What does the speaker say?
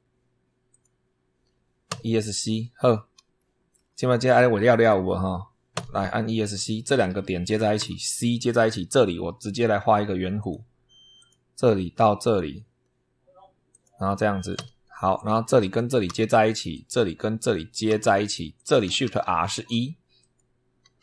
ESC 好，现在接下来我料有无哈？来按 ESC， 这两个点接在一起 ，C 接在一起，这里我直接来画一个圆弧，这里到这里，然后这样子，好，然后这里跟这里接在一起，这里跟这里接在一起，这里 Shift R 是1，